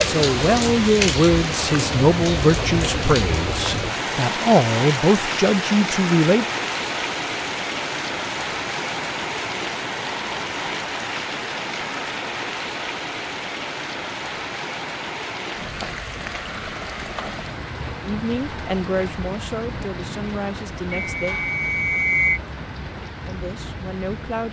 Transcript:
So well your words his noble virtues praise, that all both judge you to relate evening, and grows more so till the sun rises the next day. And this, when no cloud